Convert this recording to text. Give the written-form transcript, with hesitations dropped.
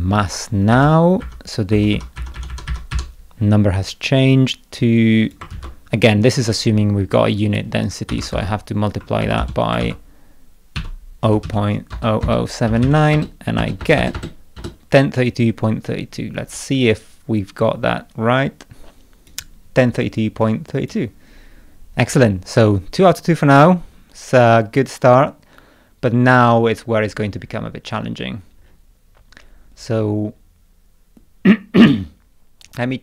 mass now. So the number has changed to, again, this is assuming we've got a unit density, so I have to multiply that by 0.0079 and I get 1032.32. Let's see if we've got that right. 1032.32. Excellent. So 2 out of 2 for now. It's a good start, but now it's where it's going to become a bit challenging. So let me